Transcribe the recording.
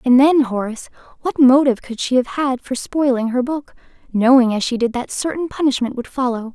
And then, Horace, what motive could she have had for spoiling her book, knowing as she did that certain punishment would follow?